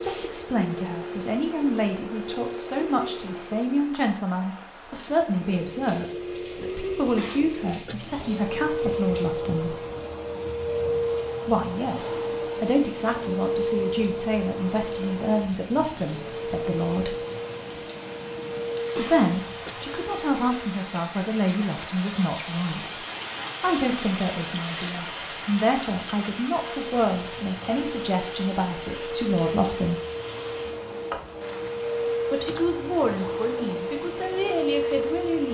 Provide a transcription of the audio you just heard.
must explain to her that any young lady who talks so much to the same young gentleman must certainly be observed, that people will accuse her of setting her cap at Lord Lufton." "Why, yes, I don't exactly want to see a Jew tailor investing his earnings at Lufton," said the lord. But then she could not help asking herself whether Lady Lufton was not right. "I don't think there is, my dear, and therefore I would not for worlds make any suggestion about it to Lord Lufton." But it was mournful news, because Aurelia had really